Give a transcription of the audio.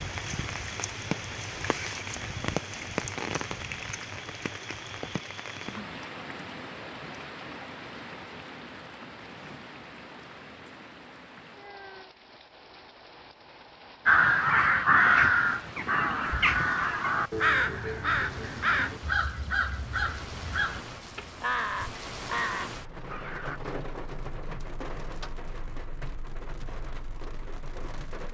(no speech)